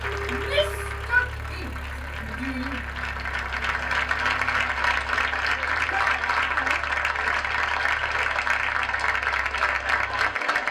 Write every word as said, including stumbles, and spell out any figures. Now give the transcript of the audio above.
Mister Pink.